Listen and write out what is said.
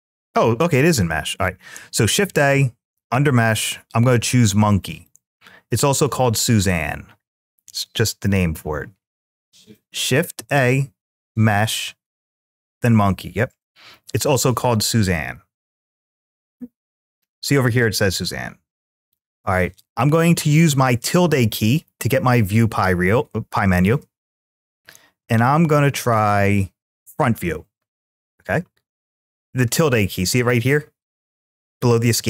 Oh, okay, it is in mesh. All right. So Shift A, under mesh, I'm going to choose monkey. It's also called Suzanne. It's just the name for it. Shift A, mesh, then monkey. Yep. It's also called Suzanne. See over here, it says Suzanne. All right. I'm going to use my tilde key to get my view pie menu. And I'm going to try front view. Okay. The tilde key. See it right here? Below the escape